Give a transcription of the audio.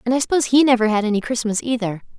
And I suppose he never had any Christmas either.